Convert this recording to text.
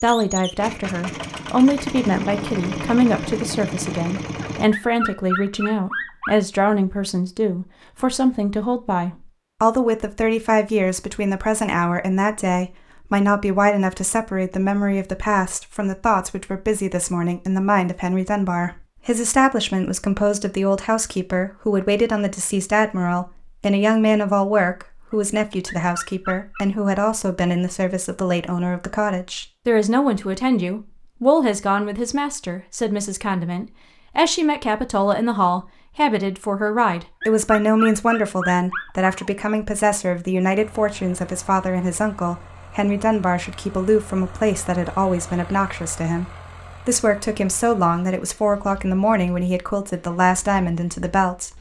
Dolly dived after her, only to be met by Kitty coming up to the surface again, and frantically reaching out, as drowning persons do, for something to hold by. All the width of 35 years between the present hour and that day might not be wide enough to separate the memory of the past from the thoughts which were busy this morning in the mind of Henry Dunbar. His establishment was composed of the old housekeeper who had waited on the deceased admiral, and a young man of all work, who was nephew to the housekeeper, and who had also been in the service of the late owner of the cottage. "There is no one to attend you. Wool has gone with his master," said Mrs. Condiment, as she met Capitola in the hall, habited for her ride. It was by no means wonderful, then, that after becoming possessor of the united fortunes of his father and his uncle, Henry Dunbar should keep aloof from a place that had always been obnoxious to him. This work took him so long that it was 4 o'clock in the morning when he had quilted the last diamond into the belt,